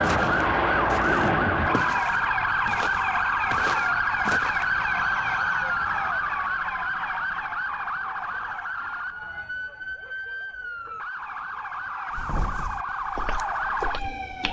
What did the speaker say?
(no speech)